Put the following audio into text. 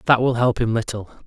That will help him little.